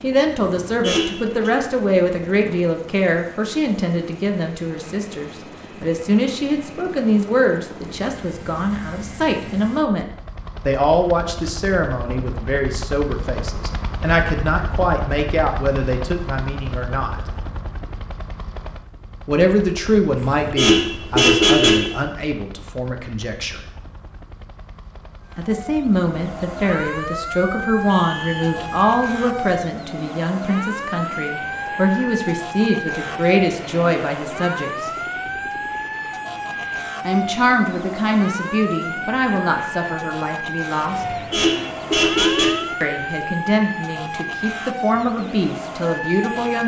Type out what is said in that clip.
He then told the servant to put the rest away with a great deal of care, for she intended to give them to her sisters. But as soon as she had spoken these words, the chest was gone out of sight in a moment. They all watched this ceremony with very sober faces, and I could not quite make out whether they took my meaning or not. Whatever the true one might be, I was utterly unable to form a conjecture. At the same moment the fairy, with a stroke of her wand, removed all who were present to the young prince's country, where he was received with the greatest joy by his subjects. I am charmed with the kindness of Beauty, but I will not suffer her life to be lost. The fairy had condemned me to keep the form of a beast till a beautiful young